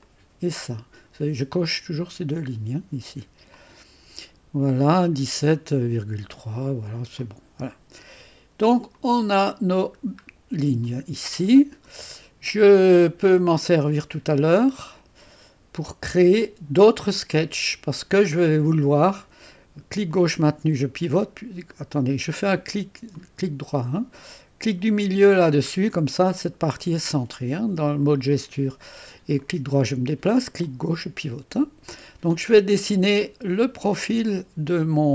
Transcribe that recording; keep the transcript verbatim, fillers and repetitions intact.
et ça. Je coche toujours ces deux lignes, hein, ici. Voilà, dix-sept virgule trois, voilà, c'est bon. Voilà. Donc, on a nos lignes ici. Je peux m'en servir tout à l'heure pour créer d'autres sketchs, parce que je vais vouloir, clic gauche maintenu, je pivote, puis, attendez, je fais un clic, clic droit, hein. Clic du milieu là-dessus, comme ça, cette partie est centrée, hein, dans le mode gesture. Et clic droit, je me déplace, clic gauche, je pivote. Hein. Donc je vais dessiner le profil de mon